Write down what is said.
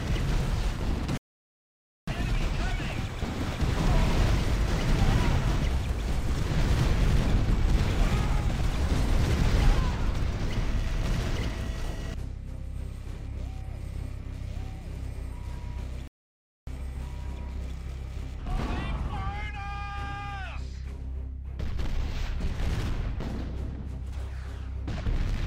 (no speech)